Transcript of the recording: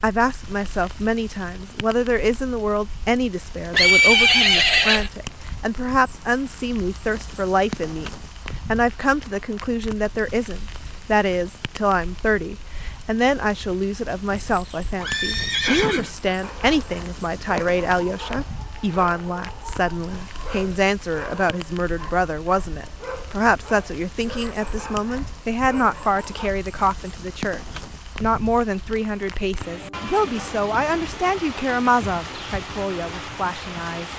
I've asked myself many times whether there is in the world any despair that would overcome this frantic and perhaps unseemly thirst for life in me, and I've come to the conclusion that there isn't, that is, till I'm 30, and then I shall lose it of myself, I fancy. Do you understand anything of my tirade, Alyosha?" Ivan laughed suddenly. "Cain's answer about his murdered brother, wasn't it? Perhaps that's what you're thinking at this moment?" They had not far to carry the coffin to the church, not more than 300 paces. "Will be so, I understand you, Karamazov!" cried Kolya with flashing eyes.